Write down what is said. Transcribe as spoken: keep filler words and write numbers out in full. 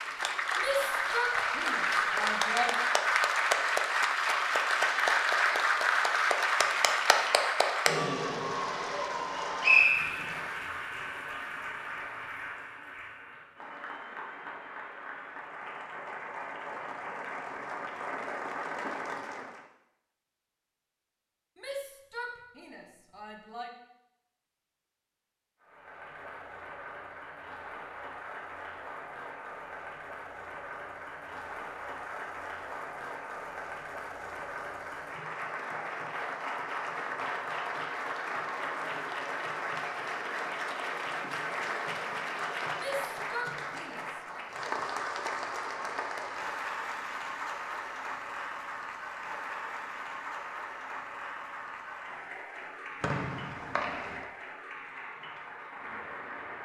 I'd like